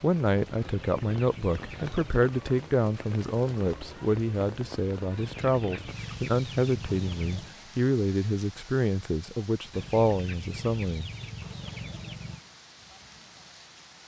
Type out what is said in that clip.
One night I took out my notebook and prepared to take down from his own lips what he had to say about his travels, and unhesitatingly he related his experiences, of which the following is a summary.